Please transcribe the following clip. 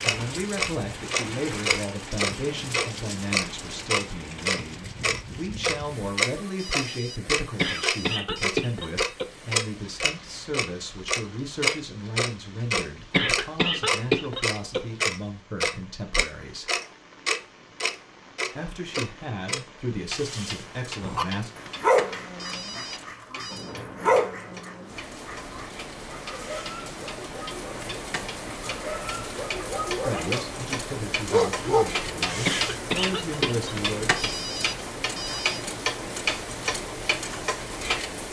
But when we recollect that he labored while the foundations of dynamics were still being laid, we shall more readily appreciate the difficulties he had to contend with, and the distinct service which her researches and writings rendered to the cause of natural philosophy among her contemporaries. After she had, through the assistance of excellent math,